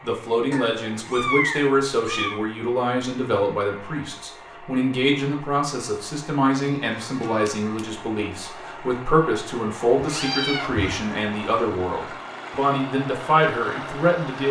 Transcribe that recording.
The floating legends with which they were associated were utilized and developed by the priests when engaged in the process of systemizing and symbolizing religious beliefs, with purpose to unfold the secrets of creation and the other world. Bonnie then defied her and threatened to deal